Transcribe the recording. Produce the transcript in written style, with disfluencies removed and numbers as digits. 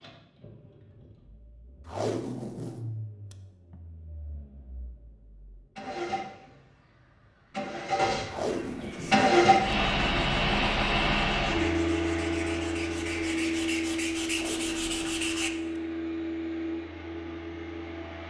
(no speech)